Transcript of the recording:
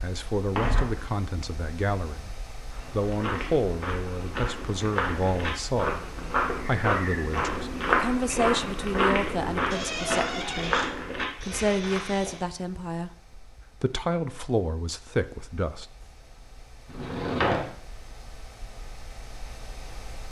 as for the rest of the contents of that gallery, though on the whole they were the best preserved of all I saw, I had little interest. A conversation between the author and a principal secretary concerning the affairs of that empire. The tiled floor was thick with dust.